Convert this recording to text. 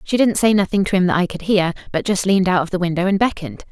She didn't say nothing to him that I could hear, but just leaned out of the window and beckoned.